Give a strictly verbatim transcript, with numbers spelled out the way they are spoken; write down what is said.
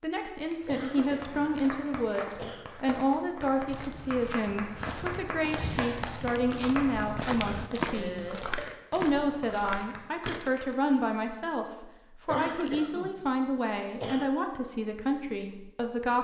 The next instant he had sprung into the wood, and all that Dorothy could see of him was a gray streak darting in and out amongst the trees. "Oh no," said I. "I prefer to run by myself, for I can easily find the way, and I want to see the country of the Gospels."